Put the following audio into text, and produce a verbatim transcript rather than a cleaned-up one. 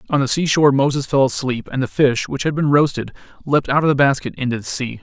On the seashore, Moses fell asleep, and the fish, which had been roasted, leapt out of the basket into the sea.